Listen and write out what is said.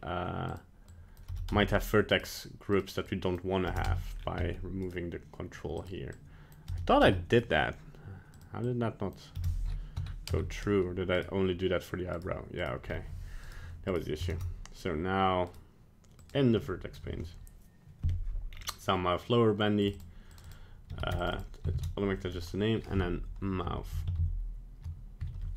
might have vertex groups that we don't want to have by removing the control here. I thought I did that. How did that not go through? Or did I only do that for the eyebrow? Yeah, okay. That was the issue. So now, in the vertex panes, some mouth lower bendy. I'll make that just a name, and then mouth